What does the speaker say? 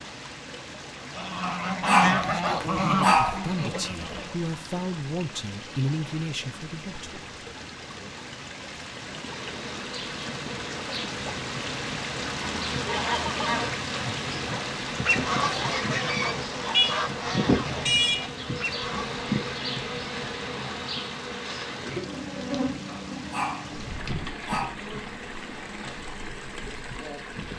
Bandits who are found wanting in an inclination for the bottom.